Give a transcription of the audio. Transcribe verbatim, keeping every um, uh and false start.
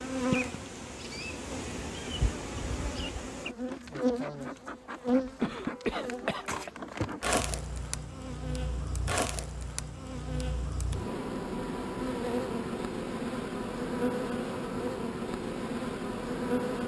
(no speech)